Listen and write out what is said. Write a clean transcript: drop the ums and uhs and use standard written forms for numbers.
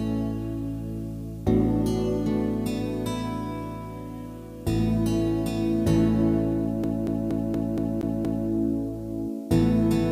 (no speech)